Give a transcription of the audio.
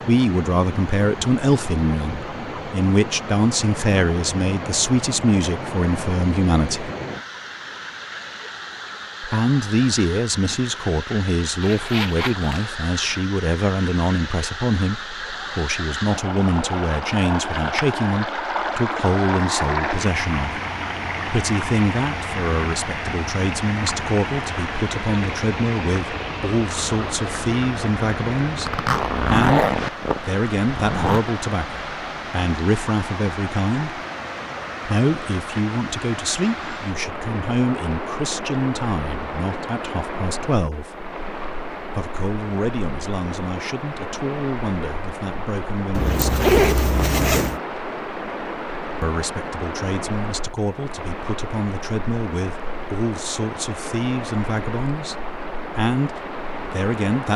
We would rather compare it to an elfin ring, in which dancing fairies made the sweetest music for infirm humanity. And these ears Mrs. Caudle, his lawful wedded wife, as she would ever and anon impress upon him, for she was not a woman to wear chains without shaking them, took whole and sole possession of. Pretty thing that, for a respectable tradesman, Mr. Caudle, to be put upon the treadmill with all sorts of thieves and vagabonds, and, there again, that horrible tobacco, and riff-raff of every kind. No, if you want to go to sleep, you should come home in Christian time, not at 12:30. Got a cold already on his lungs, and I shouldn't at all wonder if that broken window stayed. For a respectable tradesman, Mr. Caudle, to be put upon the treadmill with all sorts of thieves and vagabonds, and, there again, that